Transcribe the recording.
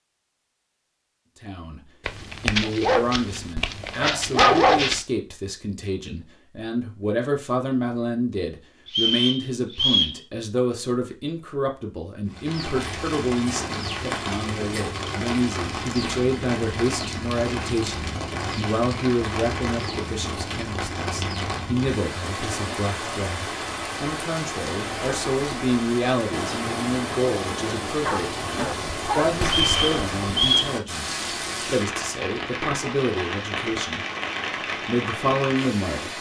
town in the arrondissement absolutely escaped this contagion, and whatever Father Madeleine did, remained his opponent, as though a sort of incorruptible and imperturbable instinct kept on their way. Uneasy, he betrayed neither haste nor agitation, and while he was wrapping up the bishop's candlesticks, he nibbled a piece of black bread. On the contrary, our souls being realities and having a goal which is appropriate to them, God has bestowed on them intelligence, that is to say, the possibility of education. Made the following remark,